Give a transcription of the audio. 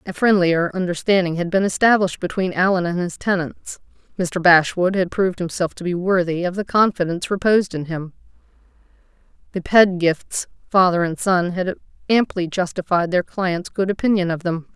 A friendlier understanding had been established between Allen and his tenants. Mr. Bashwood had proved himself to be worthy of the confidence reposed in him. The Pedgifts, father and son, had amply justified their client's good opinion of them.